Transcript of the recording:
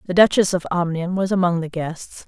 The Duchess of Omnium was among the guests,